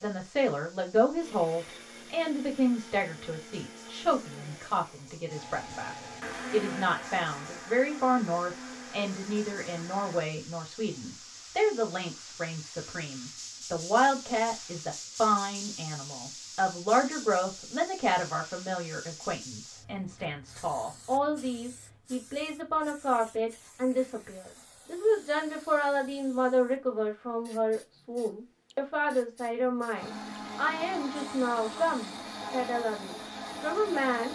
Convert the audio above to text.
Then the sailor let go his hold, and the king staggered to his seat, choking and coughing to get his breath back. It is not found very far north, and neither in Norway nor Sweden. There the lynx reigns supreme. The wildcat is the fine animal, of larger growth than the cat of our familiar acquaintance, and stands tall. All these he placed upon a carpet and disappeared. This was done before Aladdin's mother recovered from her swoon. Your father's side or mine. I am just now come, said Aladdin, from a man